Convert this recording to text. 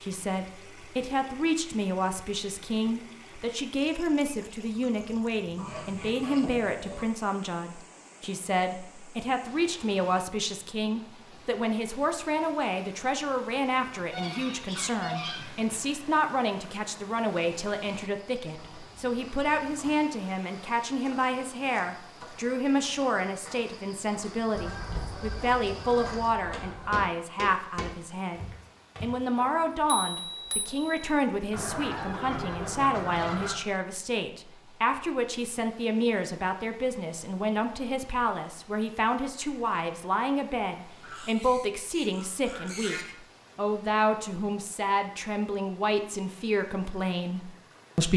She said, "It hath reached me, O auspicious king, that she gave her missive to the eunuch in waiting, and bade him bear it to Prince Amjad." She said, "It hath reached me, O auspicious king, that when his horse ran away, the treasurer ran after it in huge concern, and ceased not running to catch the runaway till it entered a thicket. So he put out his hand to him, and catching him by his hair, drew him ashore in a state of insensibility, with belly full of water and eyes half out of his head. And when the morrow dawned, the king returned with his suite from hunting and sat a while in his chair of estate, after which he sent the emirs about their business and went up to his palace, where he found his 2 wives lying abed, and both exceeding sick and weak. O thou to whom sad trembling wights in fear complain,